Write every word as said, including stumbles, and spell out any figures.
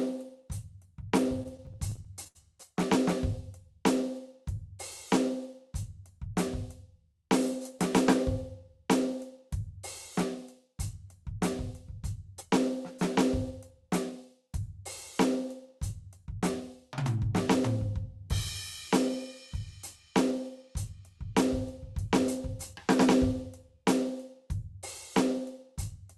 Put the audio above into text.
(no speech)